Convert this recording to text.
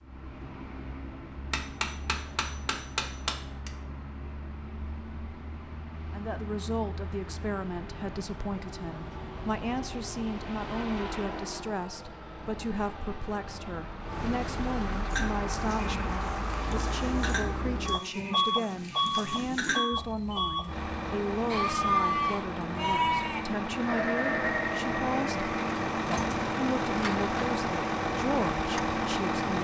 and that the result of the experiment had disappointed him. My answer seemed not only to have distressed, but to have perplexed her. The next moment, to my astonishment, this changeable creature changed again. Her hand closed on mine. A low sigh fluttered on her lips. "Tempt you, my dear?" She paused, and looked at me more closely. "George!" she exclaimed.